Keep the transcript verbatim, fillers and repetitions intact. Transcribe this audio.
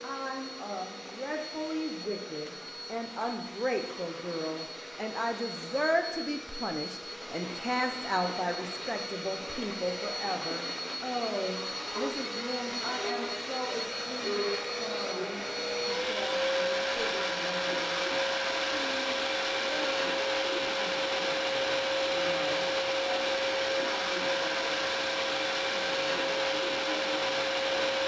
I'm a dreadfully wicked and ungrateful girl, and I deserve to be punished and cast out by respectable people forever. Oh, missus Lynn, I am so extremely sorry, she said in a quivering whisper. Please, well, please don't punish me, you know. Just try me once and I'll, I'll forgive you. It's okay.